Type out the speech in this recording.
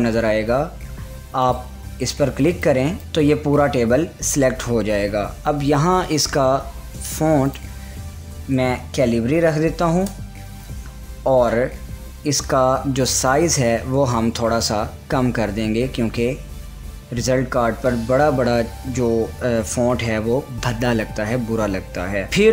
नज़र आएगा, आप इस पर क्लिक करें तो ये पूरा टेबल सिलेक्ट हो जाएगा। अब यहाँ इसका फ़ॉन्ट मैं कैलिबरी रख देता हूँ और इसका जो साइज़ है वो हम थोड़ा सा कम कर देंगे, क्योंकि रिज़ल्ट कार्ड पर बड़ा जो फ़ॉन्ट है वो भद्दा लगता है, बुरा लगता है। फिर